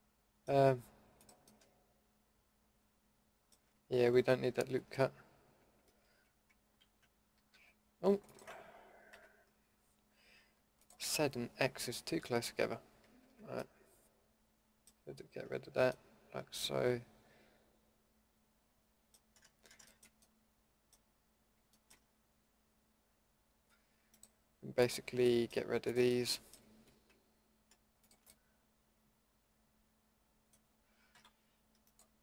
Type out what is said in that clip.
Yeah, we don't need that loop cut. Oh. Z and X is too close together. Right. So to get rid of that, like so. And basically get rid of these.